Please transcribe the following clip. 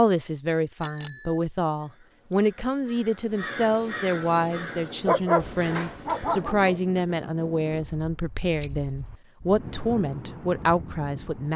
All this is very fine, but withal, when it comes either to themselves, their wives, their children, or friends, surprising them at unawares and unprepared, then what torment, what outcries, what